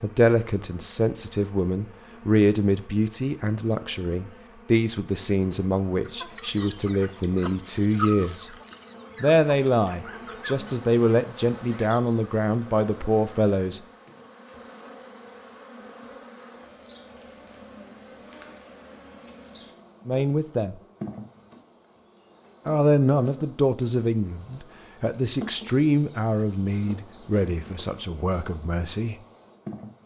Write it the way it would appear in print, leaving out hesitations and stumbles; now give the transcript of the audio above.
A delicate and sensitive woman, reared amid beauty and luxury, these were the scenes among which she was to live for nearly 2 years. There they lie, just as they were let gently down on the ground by the poor fellows. Remain with them. Are there none of the daughters of England, at this extreme hour of need, ready for such a work of mercy?